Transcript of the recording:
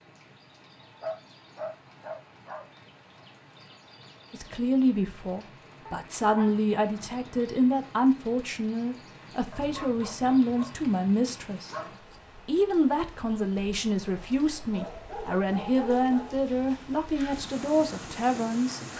It clearly before, but suddenly I detected in that unfortunate a fatal resemblance to my mistress. Even that consolation is refused me. I ran hither and thither, knocking at the doors of taverns,